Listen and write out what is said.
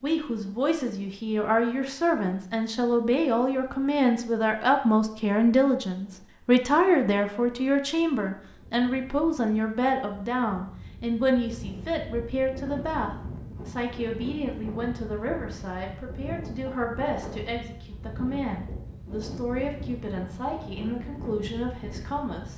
We whose voices you hear are your servants, and shall obey all your commands with our utmost care and diligence. Retire therefore to your chamber, and repose on your bed of down, and when you see fit repair to the bath." Psyche obediently went to the river side, prepared to do her best to execute the command. The story of Cupid and Psyche in the conclusion of his Comus.